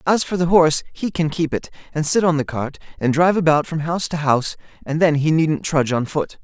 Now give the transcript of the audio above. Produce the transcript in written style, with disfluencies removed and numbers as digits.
As for the horse, he can keep it, and sit on the cart, and drive about from house to house, and then he needn't trudge on foot.